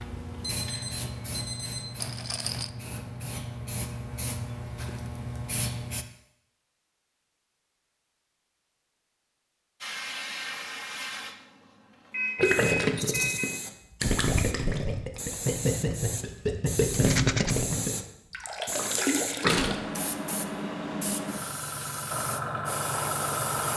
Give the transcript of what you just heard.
(no speech)